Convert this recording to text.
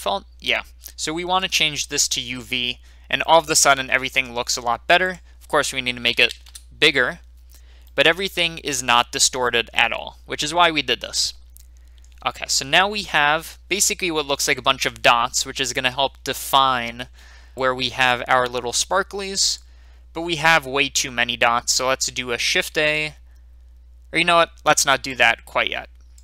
default? Yeah. So we want to change this to UV, and all of a sudden everything looks a lot better. Of course, we need to make it bigger, but everything is not distorted at all, which is why we did this. Okay, so now we have basically what looks like a bunch of dots, which is going to help define where we have our little sparklies, but we have way too many dots, so let's do a Shift A, or you know what, let's not do that quite yet.